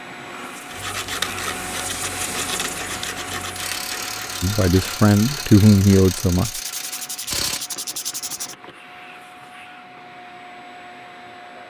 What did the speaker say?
by this friend to whom he owed so much.